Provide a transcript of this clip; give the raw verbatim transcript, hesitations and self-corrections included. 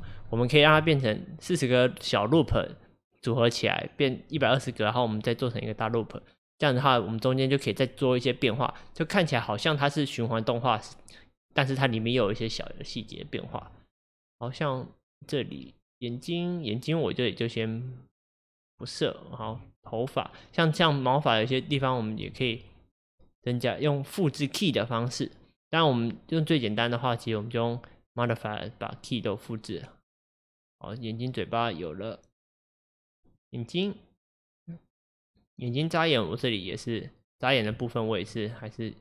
我们可以让它变成四十个小 loop 组合起来变一百二十个，然后我们再做成一个大 loop， 这样的话我们中间就可以再做一些变化，就看起来好像它是循环动画，但是它里面又有一些小的细节变化。好像这里眼睛眼睛我这里就先不设，好，头发像这样毛发有些地方我们也可以增加，用复制 key 的方式。当然我们用最简单的话，其实我们就用 modifier 把 key 都复制了。好，眼睛嘴巴有了，眼睛眼睛眨眼，我这里也是眨眼的部分，我也是还是